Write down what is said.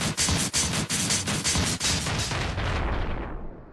(no speech)